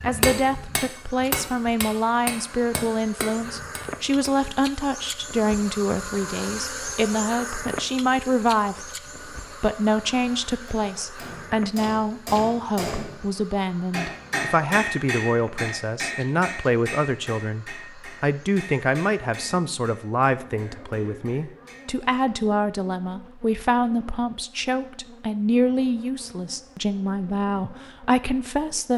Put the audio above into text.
As the death took place from a malign spiritual influence, she was left untouched during 2 or 3 days, in the hope that she might revive. But no change took place, and now all hope was abandoned. If I have to be the royal princess and not play with other children, I do think I might have some sort of live thing to play with me. To add to our dilemma, we found the pumps choked and nearly useless. Jing my vow, I confess that